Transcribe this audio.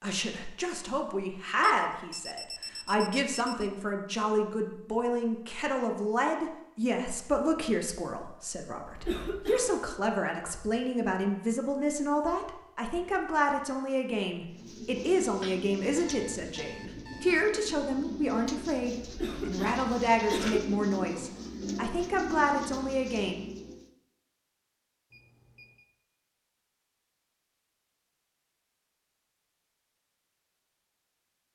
I should just hope we had, he said. I'd give something for a jolly good boiling kettle of lead. Yes, but look here, Squirrel, said Robert. You're so clever at explaining about invisibleness and all that. I think I'm glad it's only a game. It is only a game, isn't it, said Jane. Here to show them we aren't afraid, and rattle the daggers to make more noise. I think I'm glad it's only a game.